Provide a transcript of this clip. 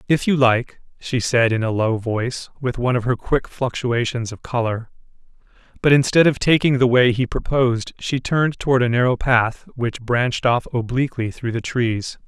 "If you like," she said in a low voice, with one of her quick fluctuations of color. But instead of taking the way he proposed, she turned toward a narrow path which branched off obliquely through the trees.